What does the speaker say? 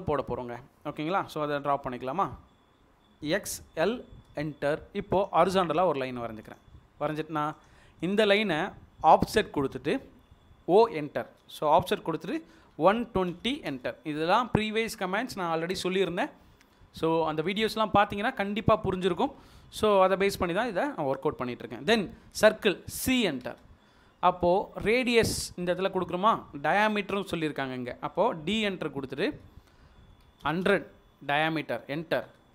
போட போகிறோங்க. ஓகேங்களா? ஸோ அதை ட்ரா பண்ணிக்கலாமா? XL enter. இப்போது ஹாரிசாண்டலாக ஒரு லைன் வரைஞ்சிக்கிறேன். வரைஞ்சிட்டுனா இந்த லைனை ஆஃப்செட் கொடுத்துட்டு O என்டர். ஸோ ஆஃப்செட் கொடுத்துட்டு 120 என்டர். இதெல்லாம் ப்ரீவியஸ் கமெண்ட்ஸ் நான் ஆல்ரெடி சொல்லியிருந்தேன். ஸோ அந்த வீடியோஸ்லாம் பார்த்தீங்கன்னா கண்டிப்பாக புரிஞ்சிருக்கும். ஸோ அதை பேஸ் பண்ணி தான் இதை நான் ஒர்க் அவுட் பண்ணிகிட்ருக்கேன். தென் சர்க்கிள் C என்டர். அப்போது ரேடியஸ் இந்த இடத்துல கொடுக்குறோமா, டயாமீட்டரும் சொல்லியிருக்காங்க இங்கே. அப்போது D என்டர் கொடுத்துட்டு 100 டயாமீட்டர் என்டர்.